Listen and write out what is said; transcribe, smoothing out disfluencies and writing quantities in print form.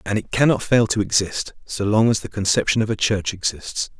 and it cannot fail to exist so long as the conception of a church exists.